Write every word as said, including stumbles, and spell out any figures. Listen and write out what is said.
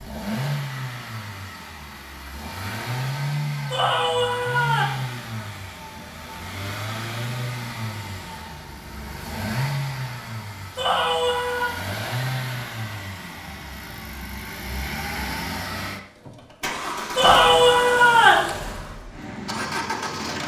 (no speech)